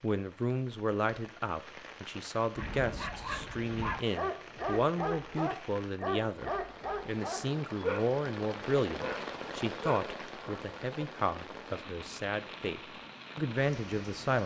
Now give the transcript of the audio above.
when the rooms were lighted up and she saw the guests streaming in, one more beautiful than the other, and the scene grew more and more brilliant, she thought with a heavy heart of their sad fate. She took advantage of the silence